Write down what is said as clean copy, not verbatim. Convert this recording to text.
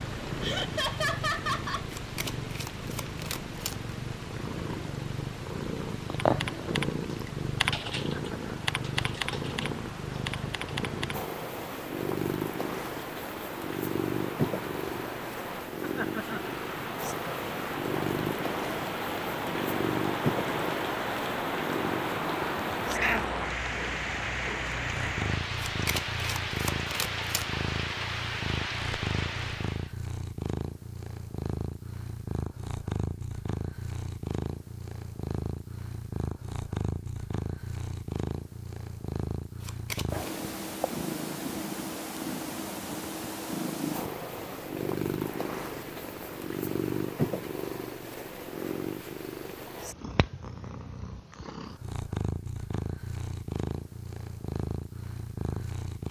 (no speech)